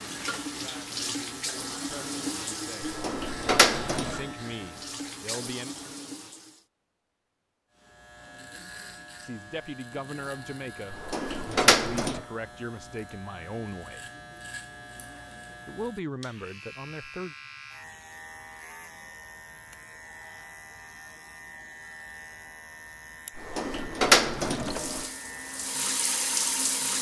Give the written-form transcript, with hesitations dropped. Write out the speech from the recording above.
Think me. There'll be an... He's Deputy Governor of Jamaica. I'm pleased to correct your mistake in my own way. It will be remembered that on their third...